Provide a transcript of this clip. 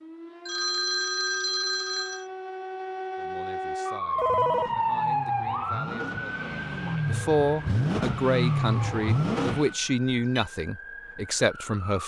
On every side, behind the green valley of her birth. Before, a grey country of which she knew nothing except from her